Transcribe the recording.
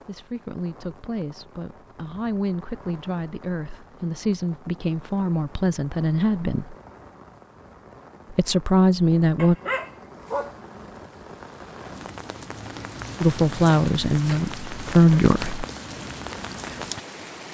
This frequently took place, but a high wind quickly dried the earth, and the season became far more pleasant than it had been. It surprised me that what beautiful flowers and verdure.